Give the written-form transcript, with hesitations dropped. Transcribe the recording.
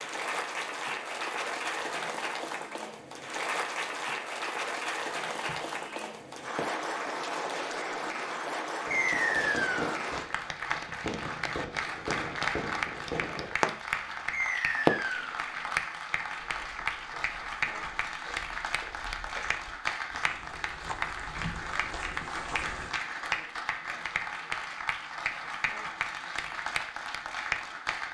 (no speech)